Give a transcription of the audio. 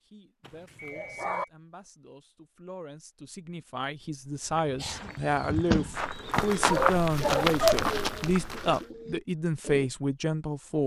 He therefore sent ambassadors to Florence to signify his desires. Aloof, please sit down to wait. Lift up the hidden face with gentle force.